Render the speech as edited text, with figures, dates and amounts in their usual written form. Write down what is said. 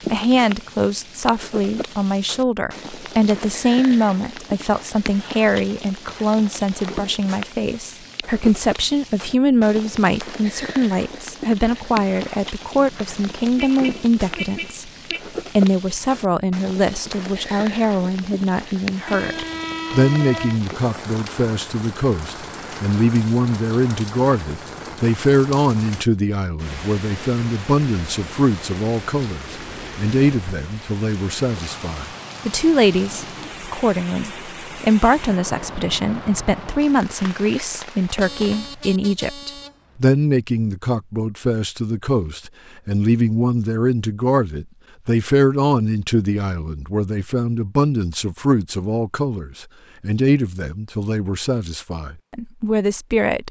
A hand closed softly on my shoulder, and at the same moment I felt something hairy and cologne-scented brushing my face. Her conception of human motives might, in certain lights, have been acquired at the court of some kingdom in decadence, and there were several in her list of which our heroine had not even heard. Then, making the cock-boat fast to the coast, and leaving one therein to guard it, they fared on into the island, where they found abundance of fruits of all colors, and ate of them till they were satisfied. The two ladies, accordingly, embarked on this expedition, and spent 3 months in Greece, in Turkey, in Egypt. Then, making the cock-boat fast to the coast, and leaving one therein to guard it, they fared on into the island, where they found abundance of fruits of all colors, and ate of them till they were satisfied. Where the spirit